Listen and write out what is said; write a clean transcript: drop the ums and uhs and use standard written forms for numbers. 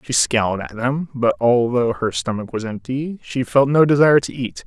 She scowled at them, but although her stomach was empty, she felt no desire to eat.